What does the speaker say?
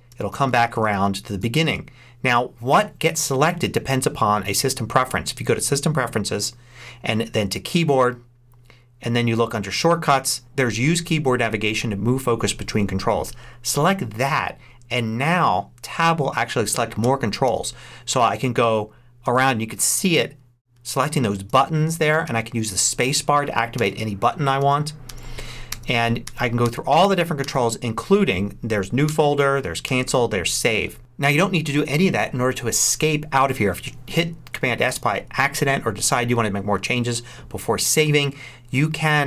It'll come back around to the beginning. Now what gets selected depends upon a system preference. If you go to System Preferences and then to Keyboard and then you look under Shortcuts, there's Use Keyboard Navigation to move focus between controls. Select that and now Tab will actually select more controls. So I can go around and you can see it selecting those buttons there, and I can use the space bar to activate any button I want. And I can go through all the different controls, including there's New Folder, there's Cancel, there's Save. Now you don't need to do any of that in order to escape out of here. If you hit Command S by accident or decide you want to make more changes before saving, you can